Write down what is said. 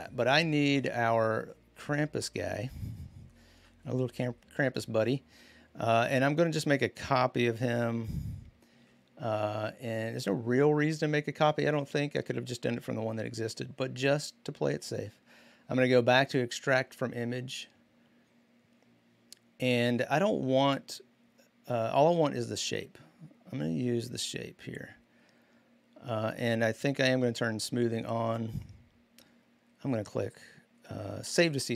But I need our Krampus guy, a little Krampus buddy, and I'm going to just make a copy of him. And there's no real reason to make a copy, I don't think. I could have just done it from the one that existed, but just to play it safe. I'm going to go back to extract from image. And I don't want, all I want is the shape. I'm going to use the shape here. And I think I am going to turn smoothing on. I'm going to click Save to